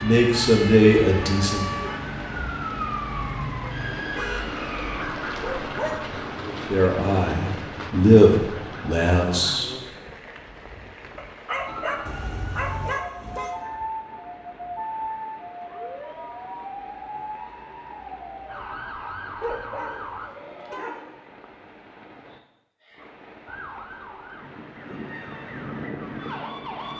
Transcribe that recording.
make someday a decent. There I live, lads.